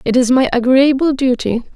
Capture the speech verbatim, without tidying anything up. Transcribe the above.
It is my agreeable duty